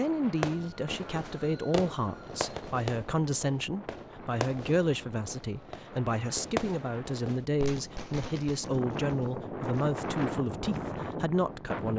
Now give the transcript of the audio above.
Then indeed does she captivate all hearts, by her condescension, by her girlish vivacity, and by her skipping about as in the days when the hideous old general, with a mouth too full of teeth, had not cut one